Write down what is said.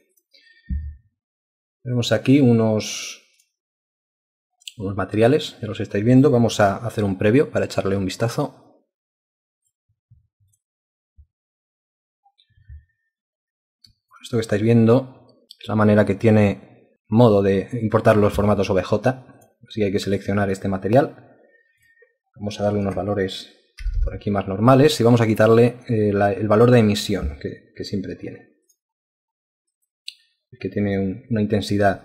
Tenemos aquí unos materiales, ya los estáis viendo. Vamos a hacer un previo para echarle un vistazo. Esto que estáis viendo es la manera que tiene modo de importar los formatos OBJ, así que hay que seleccionar este material. Vamos a darle unos valores por aquí más normales y vamos a quitarle el valor de emisión que siempre tiene. Que tiene una intensidad